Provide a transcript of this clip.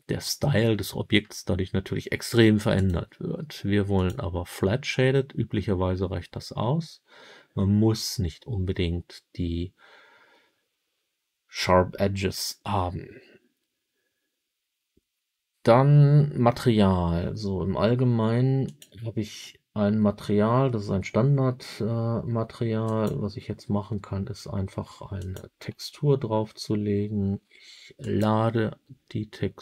der Style des Objekts dadurch natürlich extrem verändert wird. Wir wollen aber Flat Shaded, üblicherweise reicht das aus. Man muss nicht unbedingt die Sharp Edges haben. Dann Material. So, im Allgemeinen habe ich ein Material, das ist ein Standardmaterial. Was ich jetzt machen kann, ist einfach eine Textur draufzulegen. Ich lade die Textur